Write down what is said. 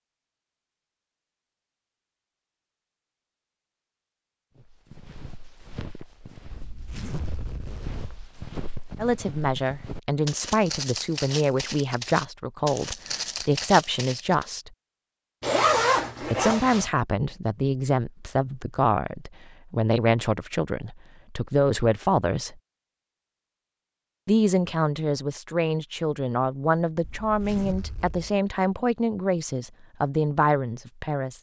Relative measure, and in spite of the souvenir which we have just recalled, the exception is just. It sometimes happened that the exempts of the guard, when they ran short of children, took those who had fathers. These encounters with strange children are one of the charming and at the same time poignant graces of the environs of Paris.